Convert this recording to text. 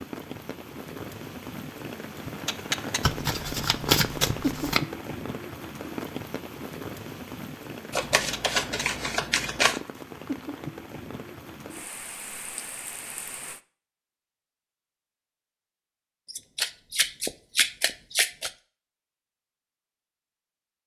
(no speech)